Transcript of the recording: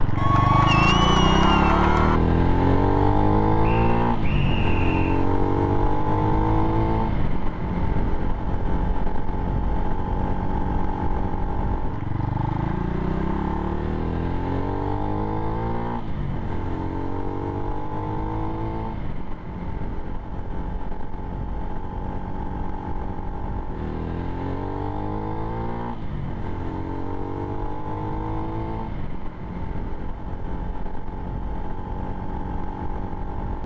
(no speech)